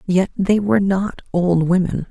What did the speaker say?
Yet they were not old women.